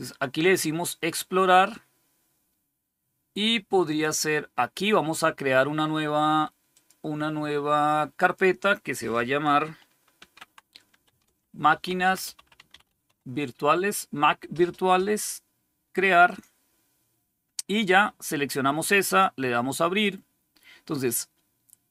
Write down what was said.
Entonces, aquí le decimos explorar y podría ser aquí. Vamos a crear una nueva carpeta que se va a llamar máquinas virtuales, Mac virtuales, crear, y ya seleccionamos esa, le damos a abrir. Entonces